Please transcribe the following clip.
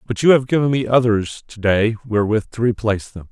But you have given me others today wherewith to replace them.